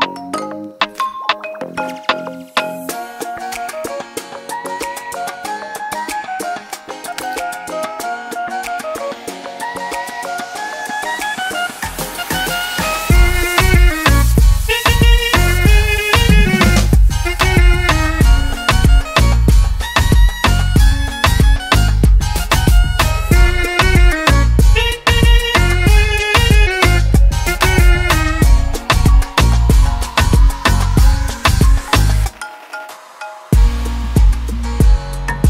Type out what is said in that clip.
(no speech)